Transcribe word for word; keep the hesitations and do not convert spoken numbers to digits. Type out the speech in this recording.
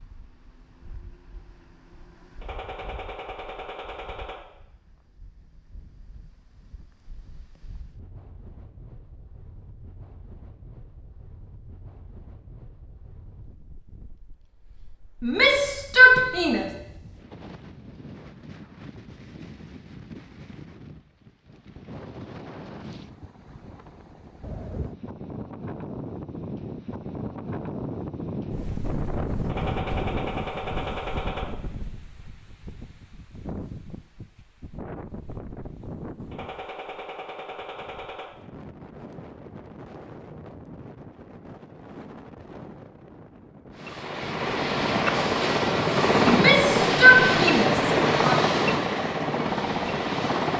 Mister Penis!